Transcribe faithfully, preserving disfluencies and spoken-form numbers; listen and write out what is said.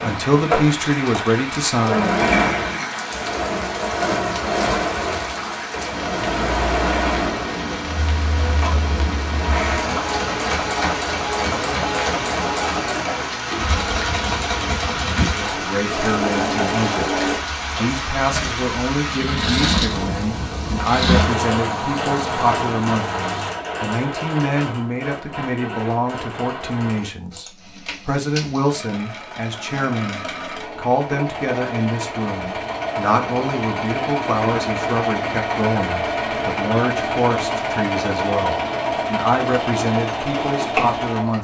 until the peace treaty was ready to sign. Great Pyramid in Egypt. These passes were only given to Eastern men, and I represented People's Popular Money. The nineteen men who made up the committee belonged to fourteen nations. President Wilson, as chairman, called them together in this room. Not only were beautiful flowers and shrubbery kept growing, but large forest trees as well. And I represented People's Popular Money.